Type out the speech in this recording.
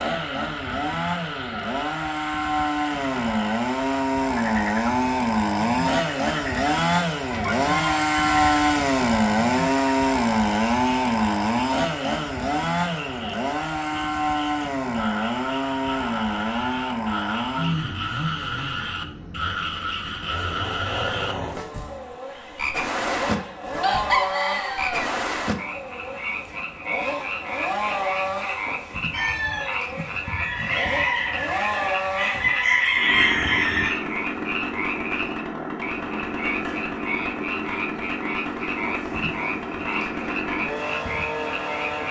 (no speech)